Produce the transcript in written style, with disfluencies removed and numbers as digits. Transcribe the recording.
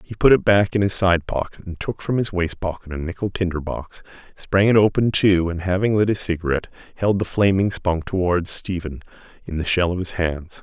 He put it back in his side pocket and took from his waist pocket a nickel tinderbox, sprang it open too, and having lit his cigarette, held the flaming spunk towards Stephen in the shell of his hands.